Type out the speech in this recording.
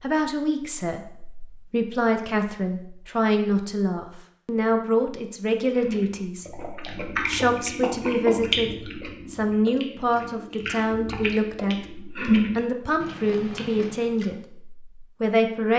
"About a week, sir," replied Catherine, trying not to laugh. Now brought its regular duties. Shops were to be visited, some new part of the town to be looked at, and the pump room to be attended, where they paraded